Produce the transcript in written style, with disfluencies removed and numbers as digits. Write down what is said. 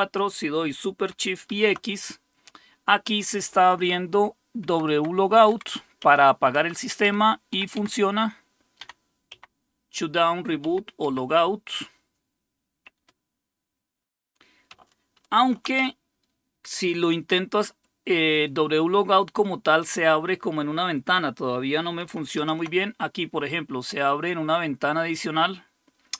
4, si doy Super Shift y X, aquí se está abriendo wlogout para apagar el sistema y funciona shutdown, reboot o logout. Aunque si lo intento wlogout como tal se abre como en una ventana, todavía no me funciona muy bien. Aquí por ejemplo se abre en una ventana adicional